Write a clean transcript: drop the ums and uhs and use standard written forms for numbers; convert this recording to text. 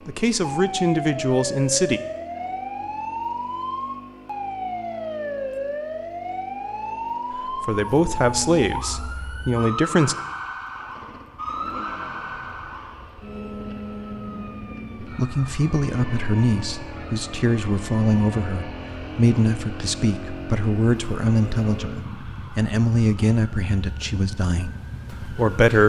The case of rich individuals in city. For they both have slaves. The only difference looking feebly up at her niece, whose tears were falling over her, made an effort to speak, but her words were unintelligible, and Emily again apprehended she was dying. Or better,